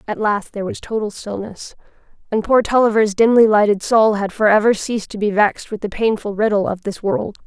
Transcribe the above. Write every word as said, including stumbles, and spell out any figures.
At last there was total stillness, and poor Tulliver's dimly lighted soul had forever ceased to be vexed with the painful riddle of this world.